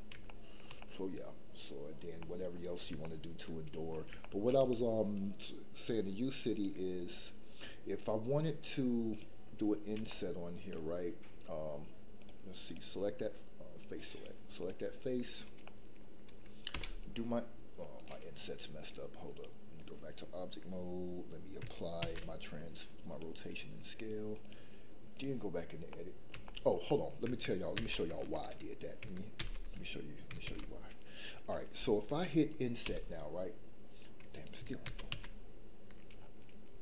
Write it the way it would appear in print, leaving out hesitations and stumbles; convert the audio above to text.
So yeah, so then whatever else you want to do to a door. But what I was saying to you, City, is if I wanted to do an inset on here, right? Let's see, select that face, select that face. Do my my inset's messed up. Hold up. Let me go back to object mode. Let me apply my rotation and scale. Then go back into edit. Oh, hold on. Let me tell y'all. Let me show y'all why I did that. Let me show you. Let me show you why. All right. So if I hit inset now, right? Damn, still.